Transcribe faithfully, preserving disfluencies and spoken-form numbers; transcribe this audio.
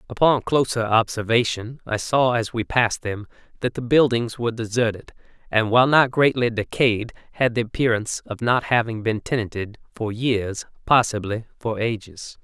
Upon closer observation, I saw as we passed them that the buildings were deserted, and while not greatly decayed, had the appearance of not having been tenanted for years, possibly for ages.